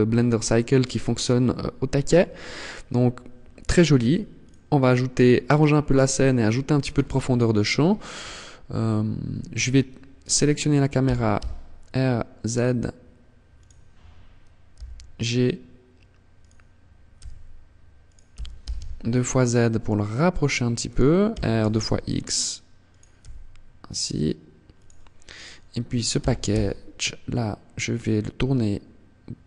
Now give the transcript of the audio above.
Blender Cycle qui fonctionne au taquet. Donc très joli. On va arranger un peu la scène et ajouter un petit peu de profondeur de champ. Je vais sélectionner la caméra R, Z, G, 2 fois Z pour le rapprocher un petit peu, R 2 fois X, ainsi. Et puis ce package là, je vais le tourner